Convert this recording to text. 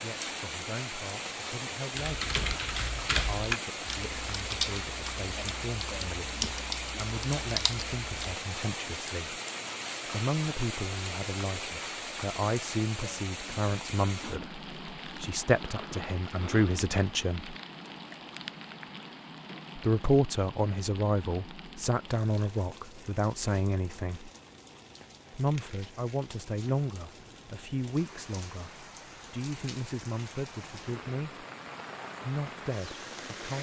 Yet for his own part, he couldn't help liking him. The eyes that looked him before he got the face informed Cornelius, and would not let him think of her contemptuously. Among the people who had a liking, her eye soon perceived Clarence Mumford. She stepped up to him and drew his attention. The reporter, on his arrival, sat down on a rock without saying anything. "Mumford, I want to stay longer, a few weeks longer. Do you think Mrs. Mumford would forgive me? I'm not dead. I can't